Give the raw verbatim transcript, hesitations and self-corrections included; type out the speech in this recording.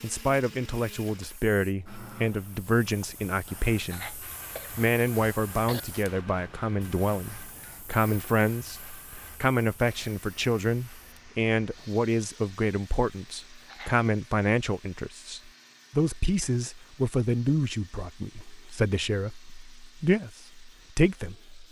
In spite of intellectual disparity and of divergence in occupation, man and wife are bound together by a common dwelling, common friends, common affection for children, and, what is of great importance, common financial interests. "Those pieces were for the news you brought me," said the sheriff. "Yes, take them.